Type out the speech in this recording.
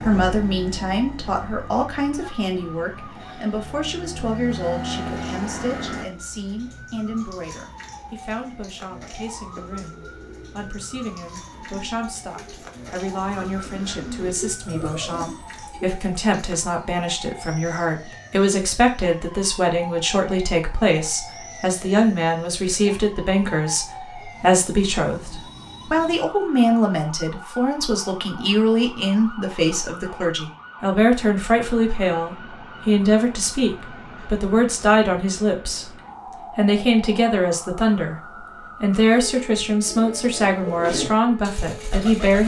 Her mother, meantime, taught her all kinds of handiwork, and before she was 12 years old, she could hem-stitch and seam and embroider. He found Beauchamp pacing the room. On perceiving him, Beauchamp stopped. "I rely on your friendship to assist me, Beauchamp, if contempt has not banished it from your heart." It was expected that this wedding would shortly take place, as the young man was received at the banker's as the betrothed. While the old man lamented, Florence was looking eagerly in the face of the clergy. Albert turned frightfully pale. He endeavored to speak, but the words died on his lips, and they came together as the thunder. And there Sir Tristram smote Sir Sagramore a strong buffet, that he bare